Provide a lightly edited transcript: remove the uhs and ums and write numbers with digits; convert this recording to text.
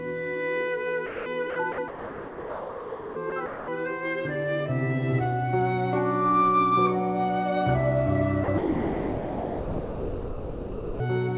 (no speech)